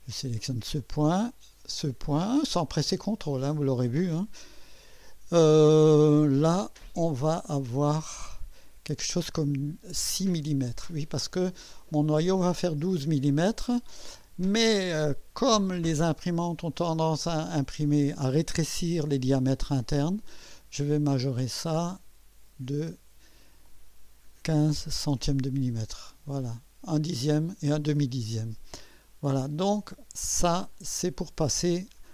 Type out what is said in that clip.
Je sélectionne ce point, sans presser CTRL, hein, vous l'aurez vu. Hein. Là, on va avoir quelque chose comme 6 mm. Oui, parce que mon noyau va faire 12 mm. Mais comme les imprimantes ont tendance à imprimer, à rétrécir les diamètres internes, je vais majorer ça de 15 centièmes de millimètre. Voilà, 1/10 et 1/2. Voilà, donc ça c'est pour passer